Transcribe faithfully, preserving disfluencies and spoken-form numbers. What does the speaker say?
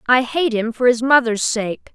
I hate him for his mother's sake.